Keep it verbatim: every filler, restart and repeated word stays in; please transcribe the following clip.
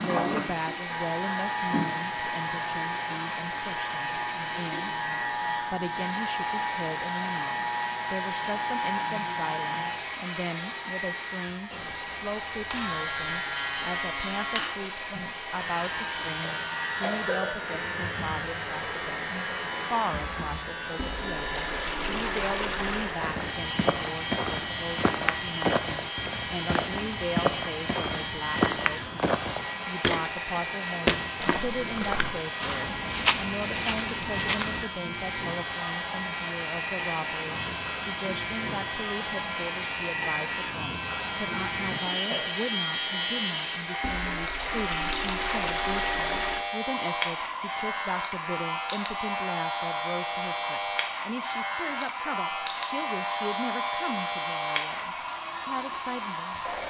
Roll your bag with well enough money to enter Cheng's zoos and fetch them in. But again he shook his head and went on. There was just an instant silence, and then, with a strange, slow creeping motion, as a pair of creeps went about to spring, Jimmie Dale projected his body across the desk, far across it over the other. Jimmie Dale was leaning back against the door that was closed right behind him, and on Jimmie Dale's face was a black silk hat. He brought the parcel home and put it in that safe there, and notifying the president of the bank by telephone from here of the robbery, suggesting that police headquarters be advised to come. But Aunt Elvira would not and did not understand his pleading, and said gracefully, with an effort, he choked back the bitter, impotent laugh that rose to his lips. And if she stirs up trouble, she'll wish she had never come to Briarwood. How excitedly